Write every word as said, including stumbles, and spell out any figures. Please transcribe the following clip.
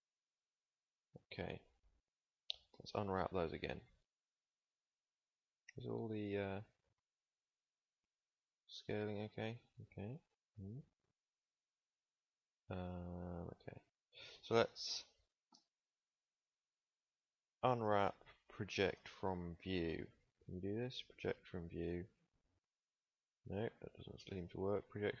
Okay, let's unwrap those again. Is all the uh, scaling okay? Okay. Mm-hmm. Um, okay. So let's unwrap project from view. Can we do this? Project from view. No, that doesn't seem to work. Project